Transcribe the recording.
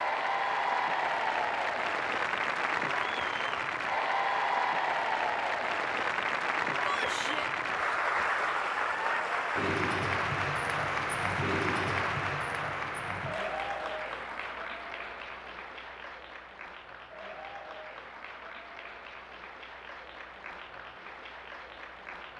(no speech)